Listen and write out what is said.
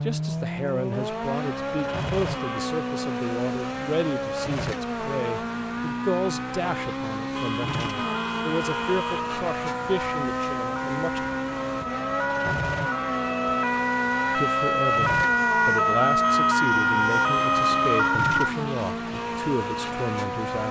Just as the heron has brought its beak close to the surface of the water, ready to seize its prey, the gulls dash upon it from behind. There was a fearful crush of fish in the channel, and much forever, but at last succeeded in making its escape and pushing off with two of its tormentors after it.